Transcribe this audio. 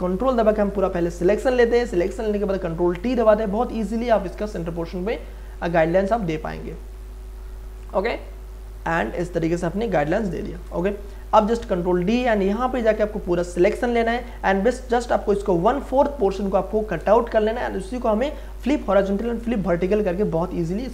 Control दबा के हम पूरा पहले सिलेक्शन लेते हैं, सिलेक्शन लेने के बाद कंट्रोल टी दबाते हैं, बहुत इजीली आप इसका सेंटर पोर्शन पे गाइडलाइंस आप दे पाएंगे। ओके, एंड इस तरीके से आपने गाइडलाइंस दे दिया। ओके, अब जस्ट कंट्रोल डी एंड यहाँ पे जाके आपको पूरा सिलेक्शन लेना है एंड जस्ट आपको इसको 1/4 पोर्शन को आपको कट आउट कर लेना है एंड उसी को हमें flip horizontal and flip vertical करके बहुत इजीली